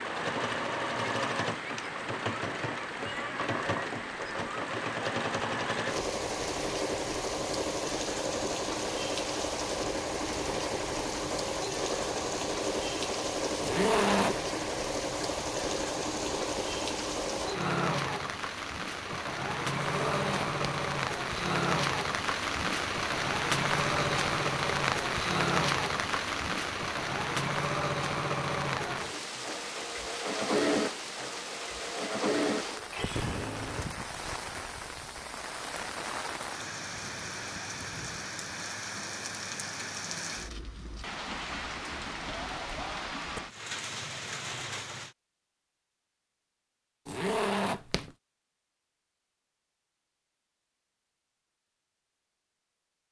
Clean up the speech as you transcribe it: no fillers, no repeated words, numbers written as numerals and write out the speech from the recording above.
(no speech)